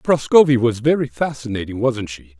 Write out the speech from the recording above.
Praskovia was very fascinating, wasn't she?